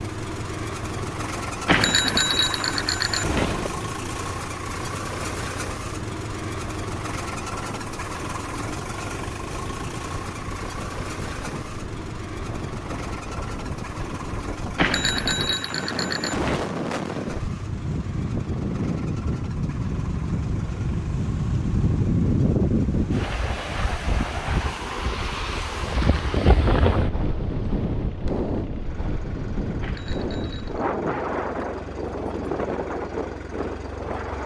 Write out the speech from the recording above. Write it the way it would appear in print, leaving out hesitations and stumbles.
(no speech)